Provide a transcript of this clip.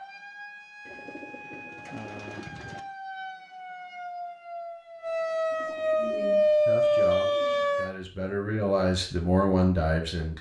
Tough job. That is better realized the more one dives into